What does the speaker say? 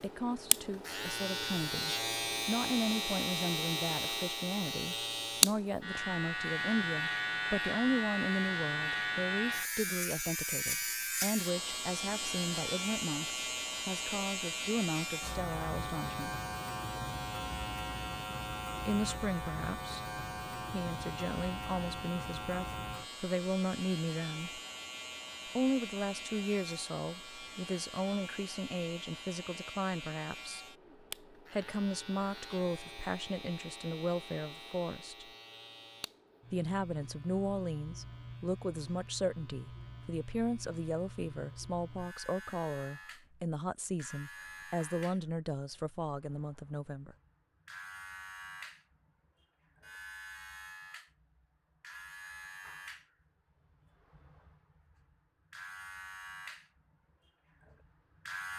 It constitutes a sort of trinity, not in any point resembling that of Christianity, nor yet the Trimurti of India, but the only one in the New World, the least degree authenticated, and which, as half seen by ignorant monks, has caused its due amount of sterile astonishment. In the spring, perhaps, he answered gently, almost beneath his breath, for they will not need me then. Only with the last 2 years or so, with his own increasing age and physical decline, perhaps, had come this marked growth of passionate interest in the welfare of the forest. The inhabitants of New Orleans look with as much certainty for the appearance of the yellow fever, smallpox, or cholera in the hot season as the Londoner does for fog in the month of November.